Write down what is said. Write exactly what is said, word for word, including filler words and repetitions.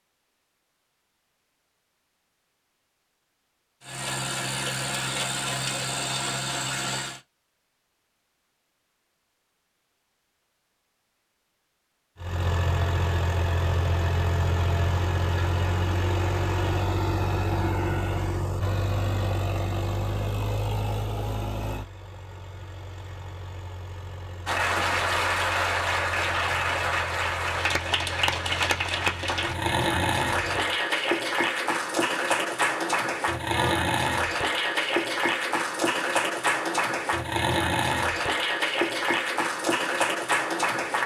(no speech)